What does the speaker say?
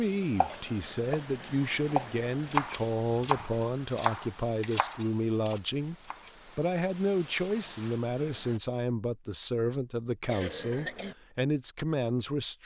"Grieved," he said, "that you should again be called upon to occupy this gloomy lodging; but I had no choice in the matter, since I am but the servant of the council, and its commands were strict.